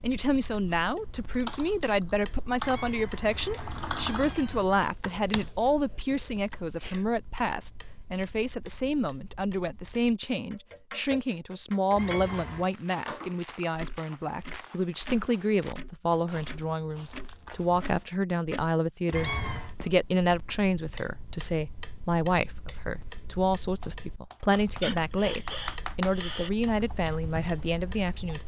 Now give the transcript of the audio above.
And you tell me so now, to prove to me that I'd better put myself under your protection? She burst into a laugh that had in it all the piercing echoes of her Murat past, and her face at the same moment underwent the same change, shrinking into a small, malevolent white mask in which the eyes burned black. It would be distinctly agreeable to follow her into drawing rooms, to walk after her down the aisle of a theatre, to get in and out of trains with her, to say, "my wife," of her, to all sorts of people, planning to get back late, in order that the reunited family might have the end of the afternoon